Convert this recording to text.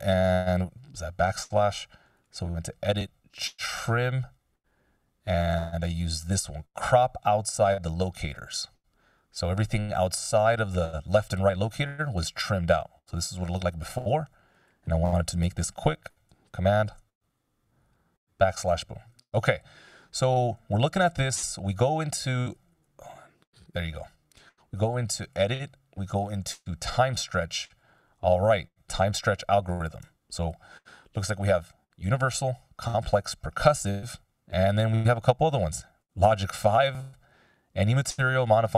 and was that backslash? So we went to edit, trim, and I used this one, crop outside the locators. So everything outside of the left and right locator was trimmed out. So this is what it looked like before. And I wanted to make this quick. Command, backslash, boom. Okay, so we're looking at this. We go into, there you go. We go into edit. We go into time stretch. All right, time stretch algorithm. So looks like we have universal, complex, percussive, and then we have a couple other ones. Logic 5, any material, modify.